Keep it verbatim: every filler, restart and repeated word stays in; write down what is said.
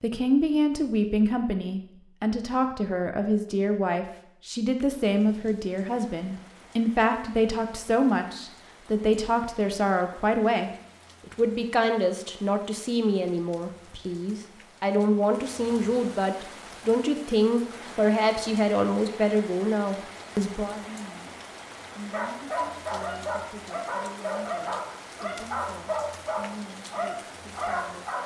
The king began to weep in company, and to talk to her of his dear wife. She did the same of her dear husband. In fact, they talked so much that they talked their sorrow quite away. It would be kindest not to see me anymore, please. I don't want to seem rude, but don't you think perhaps you had almost better go now? His body.